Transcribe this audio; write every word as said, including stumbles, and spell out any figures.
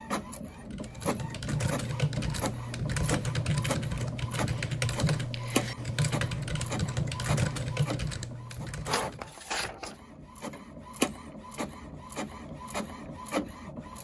(no speech)